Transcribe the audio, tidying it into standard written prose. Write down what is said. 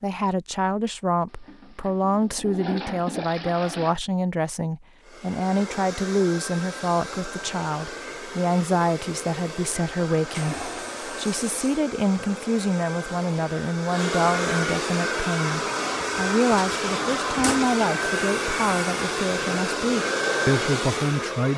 They had a childish romp, prolonged through the details of Idella's washing and dressing, and Annie tried to lose, in her frolic with the child, the anxieties that had beset her waking. She succeeded in confusing them with one another in one dull, indefinite pain. I realized for the first time in my life the great power that was there for us be. Therefore Buchan tried